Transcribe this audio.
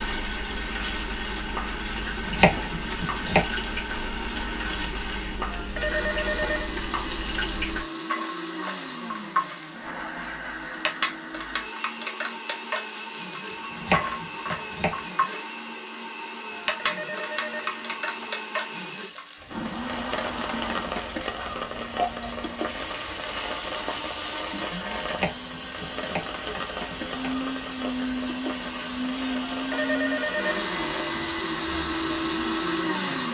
(no speech)